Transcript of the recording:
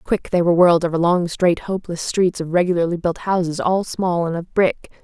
Quick they were whirled over long, straight, hopeless streets of regularly built houses, all small and of brick,